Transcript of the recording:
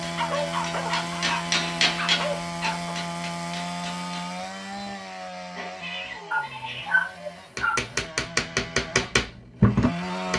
(no speech)